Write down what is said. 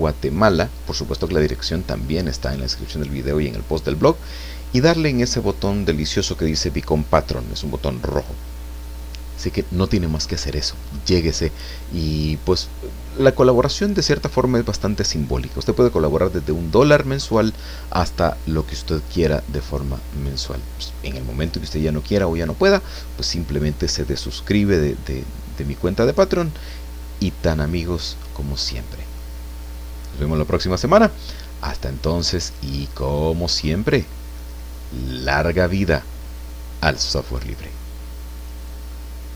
Guatemala. Por supuesto que la dirección también está en la descripción del video y en el post del blog. Y darle en ese botón delicioso que dice Become Patron, es un botón rojo. Así que no tiene más que hacer eso, lléguese. Y pues la colaboración de cierta forma es bastante simbólica. Usted puede colaborar desde $1 mensual hasta lo que usted quiera de forma mensual. Pues en el momento que usted ya no quiera o ya no pueda, pues simplemente se desuscribe de mi cuenta de Patreon. Y tan amigos como siempre. Nos vemos la próxima semana. Hasta entonces y como siempre, larga vida al software libre.